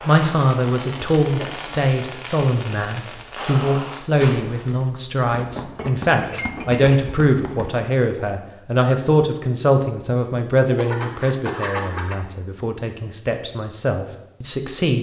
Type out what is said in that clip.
My father was a tall, staid, solemn man, who walked slowly with long strides. In fact, I don't approve of what I hear of her, and I have thought of consulting some of my brethren in the presbytery on the matter before taking steps myself. To succeed,